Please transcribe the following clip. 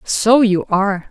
So you are.